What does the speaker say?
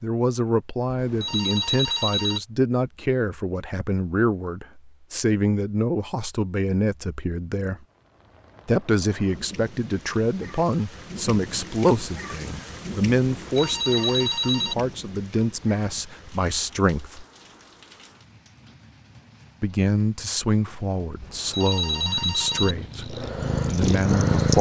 There was a reply that the intent fighters did not care for what happened rearward, saving that no hostile bayonets appeared there. Stepped as if he expected to tread upon some explosive thing, the men forced their way through parts of the dense mass by strength. Began to swing forward, slow and straight, in the manner of